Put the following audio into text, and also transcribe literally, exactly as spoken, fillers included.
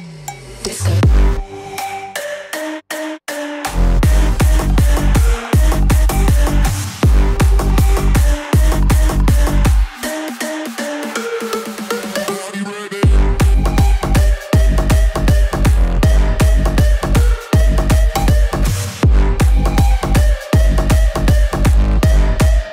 (no speech)